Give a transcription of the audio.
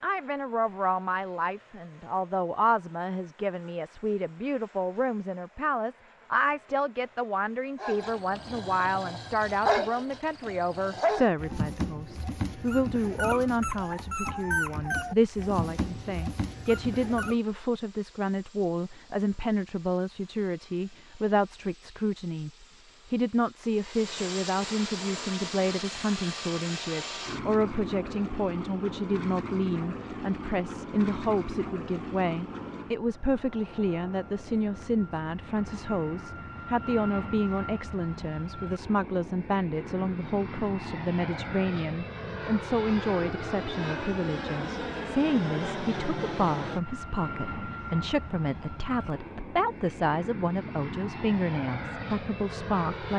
I've been a rover all my life, and although Ozma has given me a suite of beautiful rooms in her palace, I still get the wandering fever once in a while and start out to roam the country over. Sir, replied the host, we will do all in our power to procure you one. This is all I can say. Yet you did not leave a foot of this granite wall, as impenetrable as futurity, without strict scrutiny. He did not see a fissure without introducing the blade of his hunting sword into it, or a projecting point on which he did not lean and press in the hopes it would give way. It was perfectly clear that the Signor Sinbad, Francis Hose, had the honor of being on excellent terms with the smugglers and bandits along the whole coast of the Mediterranean, and so enjoyed exceptional privileges. Saying this, he took a bottle from his pocket and shook from it a tablet about the size of one of Ojo's fingernails. Placable spark